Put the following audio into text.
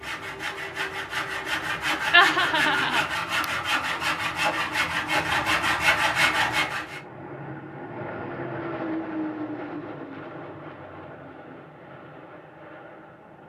(no speech)